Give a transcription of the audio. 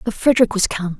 But Frederick was calm.